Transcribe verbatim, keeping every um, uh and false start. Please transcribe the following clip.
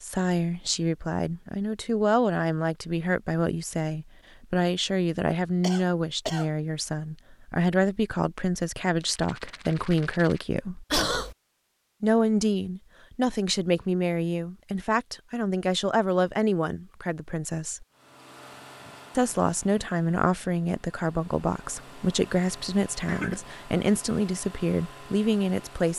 "Sire," she replied, "I know too well what I am like to be hurt by what you say, but I assure you that I have no wish to marry your son. I had rather be called Princess Cabbage Stalk than Queen Curlicue." "No, indeed. Nothing should make me marry you. In fact, I don't think I shall ever love anyone," cried the princess. The princess lost no time in offering it the carbuncle box, which it grasped in its talons, and instantly disappeared, leaving in its place